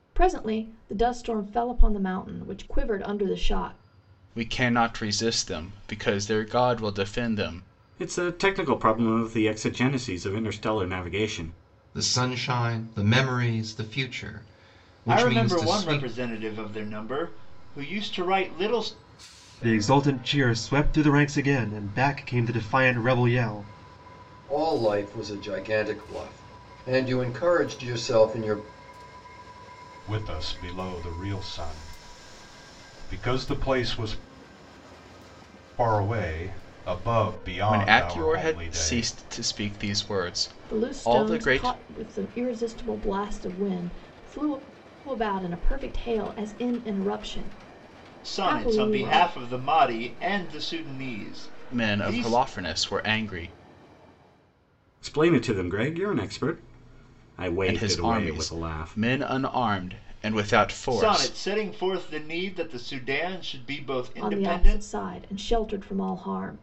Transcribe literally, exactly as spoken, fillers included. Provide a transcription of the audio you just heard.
Presently the dust storm fell upon the mountain, which quivered under the shot. We cannot resist them, because their god will defend them. It's a technical problem of the exogeneses of interstellar navigation. The sunshine, the memories, the future. Which I remember means one speak... representative of their number who used to write little... The exultant cheer swept through the ranks again, and back came the defiant rebel yell. All life was a gigantic bluff, and you encouraged yourself in your... with us below the real sun. Because the place was far away, above, beyond. When Achior had ceased to speak these words, the loose stones, all the great... caught with an irresistible blast of wind, flew about in a perfect hail as in an eruption. Sonnets on behalf of the Mahdi and the Sudanese. Men of These... Holofernes were angry. Explain it to them, Greg. You're an expert. I waved it away armies, with a laugh. Men unarmed and without force. Sonnet setting forth the need that the Sudan should be both independent on the opposite side and sheltered from all harm.